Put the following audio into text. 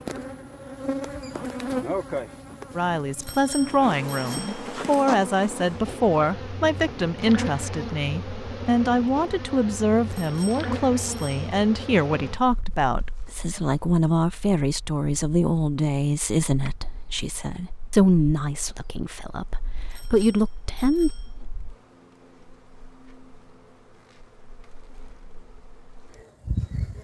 Okay. Riley's pleasant drawing room, for, as I said before, my victim interested me, and I wanted to observe him more closely and hear what he talked about. "This is like one of our fairy stories of the old days, isn't it?" she said. "So nice-looking, Philip, but you'd look 10...